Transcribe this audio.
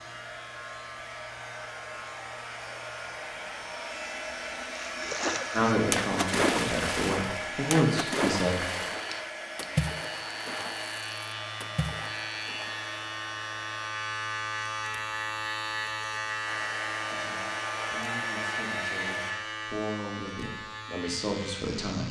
Now that we're calm, we'll go back to work. The woods, he said. Or the soldiers for the time.